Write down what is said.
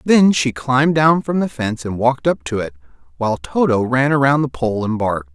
Then she climbed down from the fence and walked up to it, while Toto ran around the pole and barked.